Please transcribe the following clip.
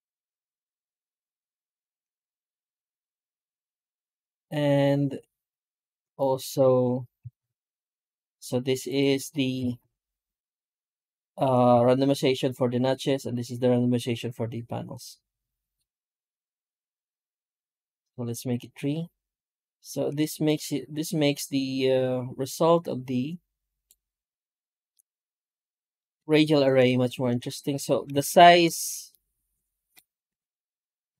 And also, so this is the randomization for the notches, and this is the randomization for the panels. So let's make it 3. So this makes the result of the radial array much more interesting. So the size